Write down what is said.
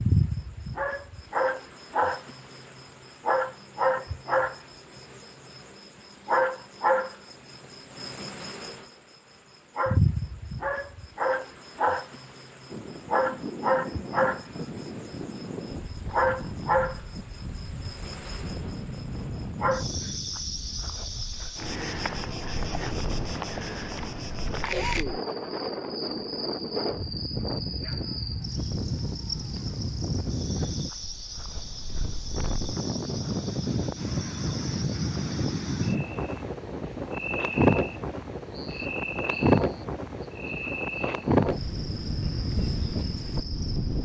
(no speech)